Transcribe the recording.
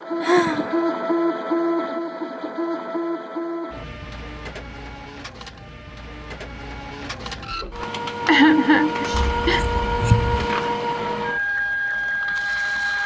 (no speech)